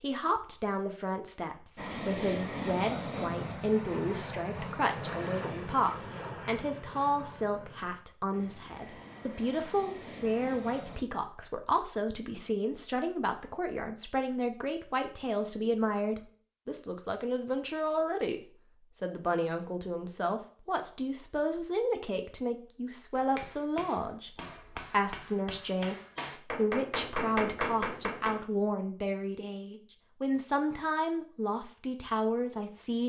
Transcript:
He hopped down the front steps, with his red, white, and blue striped crutch under one paw, and his tall silk hat on his head. The beautiful, rare white peacocks were also to be seen strutting about the courtyard, spreading their great white tails to be admired. "This looks like an adventure already," said the bunny uncle to himself. "What do you suppose was in the cake to make you swell up so large?" asked Nurse Jane, the rich proud cost of outworn buried age. "When sometime lofty towers I see